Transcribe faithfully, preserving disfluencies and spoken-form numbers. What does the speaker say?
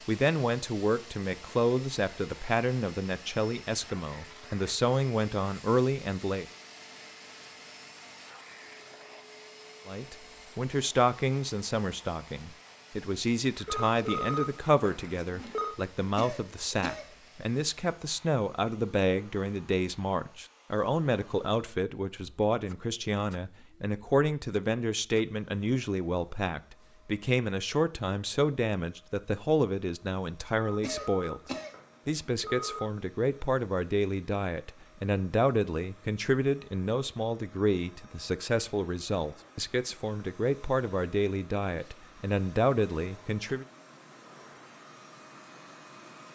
We then went to work to make clothes after the pattern of the Netchelli Eskimo, and the sewing went on early and late. Light, winter stockings and summer stocking. It was easy to tie the end of the cover together like the mouth of the sack, and this kept the snow out of the bag during the day's march. Our own medical outfit, which was bought in Christiania and according to the vendor's statement unusually well packed, became in a short time so damaged that the whole of it is now entirely spoiled. These biscuits formed a great part of our daily diet, and undoubtedly contributed in no small degree to the successful result. Biscuits formed a great part of our daily diet, and undoubtedly contributed